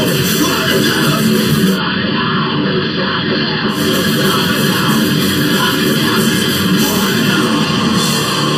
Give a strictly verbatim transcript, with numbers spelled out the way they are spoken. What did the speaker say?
(no speech)